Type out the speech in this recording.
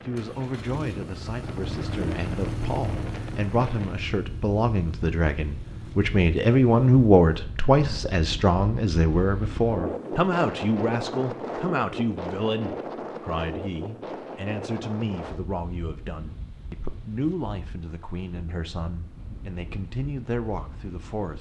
She was overjoyed at the sight of her sister and of Paul, and brought him a shirt belonging to the dragon, which made every one who wore it twice as strong as they were before. "Come out, you rascal! Come out, you villain!" cried he, "and answer to me for the wrong you have done." He put new life into the queen and her son, and they continued their walk through the forest.